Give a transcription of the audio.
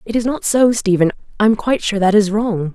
It is not so, Stephen. I'm quite sure that is wrong.